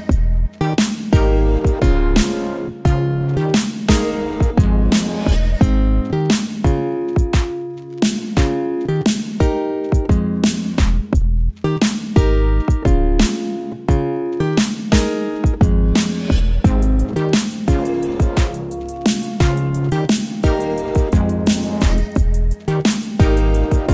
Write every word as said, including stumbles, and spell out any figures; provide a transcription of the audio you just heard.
(no speech)